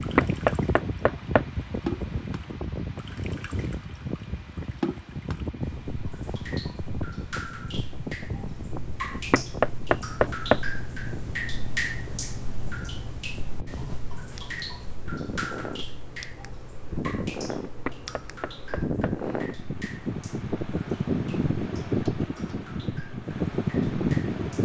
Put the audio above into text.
(no speech)